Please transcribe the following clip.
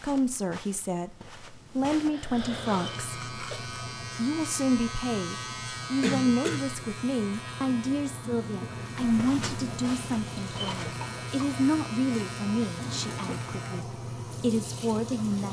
"Come, sir," he said, "lend me 20 francs. You will soon be paid. You run no risk with me." "My dear Sylvia, I want you to do something for her. It is not really for me," she added quickly. "It is for the United